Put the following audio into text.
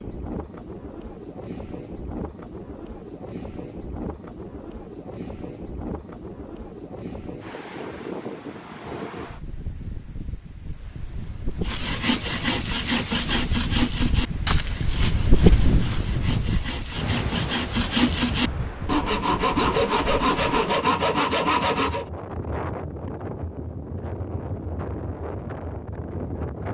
(no speech)